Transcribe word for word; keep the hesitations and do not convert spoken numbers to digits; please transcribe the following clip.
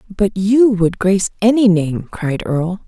"But you would grace any name," cried Earl.